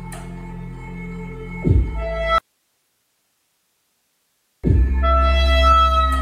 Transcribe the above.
(no speech)